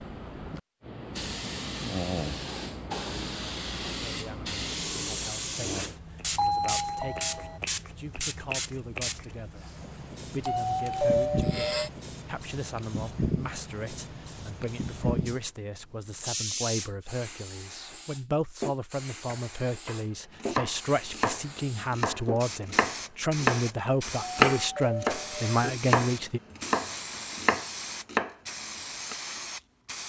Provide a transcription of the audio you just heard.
Oh. young immortal Satan was about to take it, Jupiter called the other gods together, bidding them give her each a gift. Capture this animal, master it, and bring it before Eurystheus was the seventh labour of Hercules. When both saw the friendly form of Hercules, they stretched beseeching hands towards him, trembling with the hope that through his strength they might again reach the